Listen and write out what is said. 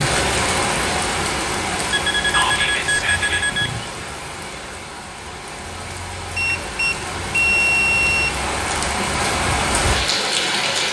(no speech)